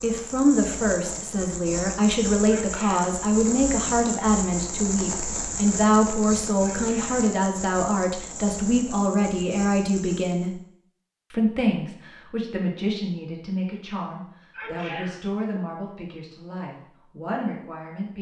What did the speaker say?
If from the first, says Lear, I should relate the cause, I would make a heart of adamant to weep. And thou, poor soul, kind-hearted as thou art, dost weep already ere I do begin. From things which the magician needed to make a charm that would restore the marble figures to life, one requirement